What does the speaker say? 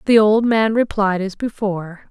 The old man replied as before,